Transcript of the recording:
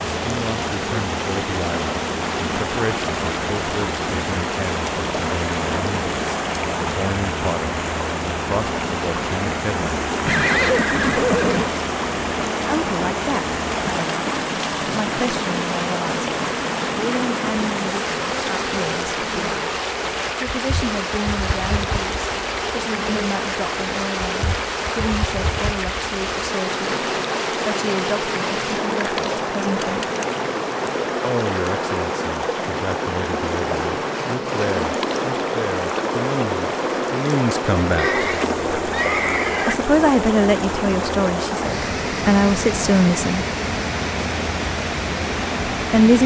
He wants to return to Goldie Island in preparation for Fort Worth Station Canada for surveying landings, performing plotting, and process of volcanic headlands. Uncle, like that. My question was, during the annual years, your position had been in the ground piece, which would have not got from earlier, giving yourself all the luxury of surgery, but you adopted it because of present day. Oh, Your Excellency, congratulated the lady. Look there, the moon's come back. I suppose I had better let you tell your story, she said, and I will sit still and listen. And Lizzie